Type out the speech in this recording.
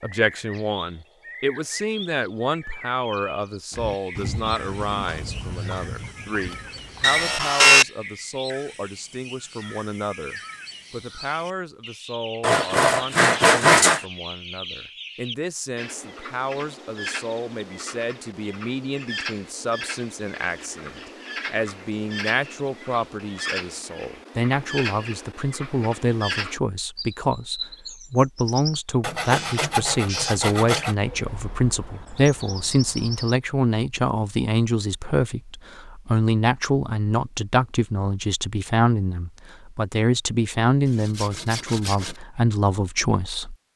Objection 1. It would seem that one power of the soul does not arise from another. 3. How the powers of the soul are distinguished from one another. But the powers of the soul are contradictory from one another. In this sense, the powers of the soul may be said to be a medium between substance and accident, as being natural properties of the soul. Their natural love is the principle of their love of choice, because what belongs to that which proceeds has always the nature of a principle. Therefore, since the intellectual nature of the angels is perfect, only natural and not deductive knowledge is to be found in them, but there is to be found in them both natural love and love of choice.